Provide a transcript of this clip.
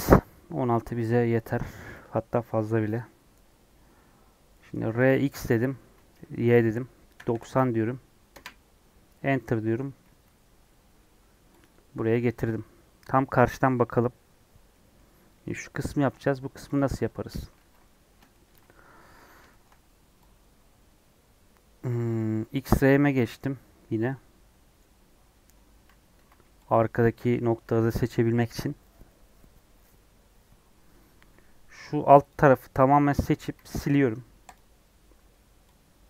16 bize yeter. Hatta fazla bile. Şimdi RX dedim. Y dedim. 90 diyorum. Enter diyorum. Buraya getirdim. Tam karşıdan bakalım. Şu kısmı yapacağız. Bu kısmı nasıl yaparız? XRM'e geçtim. Yine. Arkadaki noktaları seçebilmek için. Şu alt tarafı tamamen seçip siliyorum.